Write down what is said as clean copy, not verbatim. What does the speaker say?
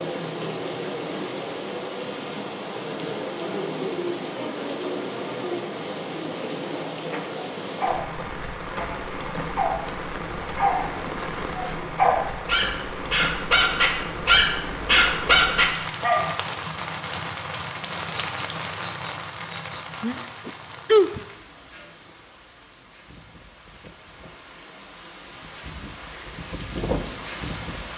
(no speech)